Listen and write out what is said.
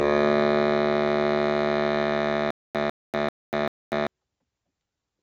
(no speech)